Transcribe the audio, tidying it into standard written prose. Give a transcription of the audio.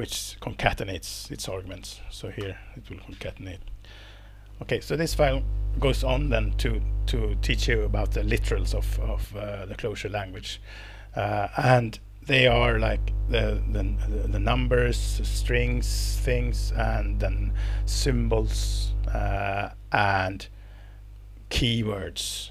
which concatenates its arguments. So here it will concatenate. Okay, so this file goes on then to teach you about the literals of the Clojure language, and they are like the numbers, strings, things, and then symbols and keywords.